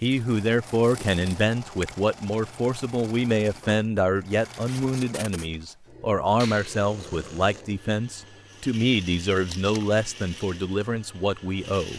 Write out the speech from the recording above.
He who therefore can invent with what more forcible we may offend our yet unwounded enemies, or arm ourselves with like defense, to me deserves no less than for deliverance what we owe.